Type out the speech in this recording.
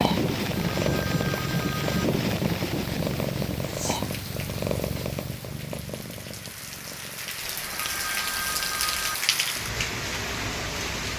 (no speech)